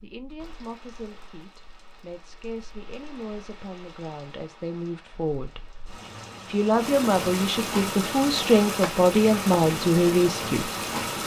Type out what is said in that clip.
The Indians' moccasined feet made scarcely any noise upon the ground as they moved forward. If you love your mother, you should give the full strength of body and mind to her rescue.